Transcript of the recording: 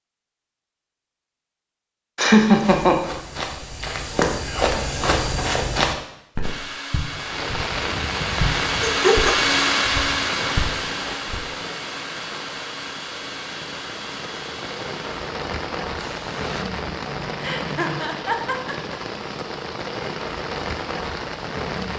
(no speech)